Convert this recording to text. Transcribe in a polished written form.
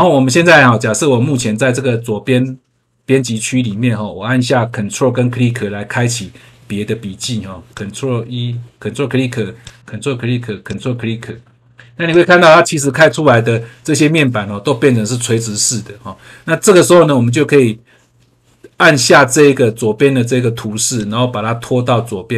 我们现在假设我目前在这个左边编辑区里面我按下 Ctrl 跟 Click 来开启别的笔记Ctrl 1 Ctrl Click Ctrl Click Ctrl Click， 那你会看到它其实开出来的这些面板都变成是垂直式的那这个时候呢，我们就可以按下这个左边的这个图示，然后把它拖到左边。